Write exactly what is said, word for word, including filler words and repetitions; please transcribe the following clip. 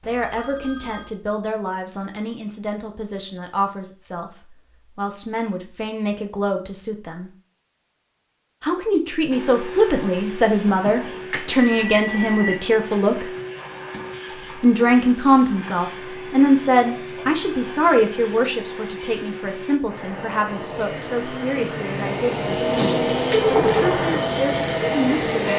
They are ever content to build their lives on any incidental position that offers itself, whilst men would fain make a globe to suit them. "How can you treat me so flippantly?" said his mother, turning again to him with a tearful look. And drank and calmed himself, and then said, "I should be sorry if your worships were to take me for a simpleton for having spoke so seriously as I did to this man. But the truth is, there's a certain mystery